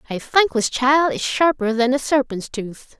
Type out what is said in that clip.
A thankless child is sharper than a serpent's tooth.